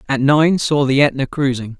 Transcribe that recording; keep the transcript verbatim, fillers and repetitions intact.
At nine, saw the Etna cruising.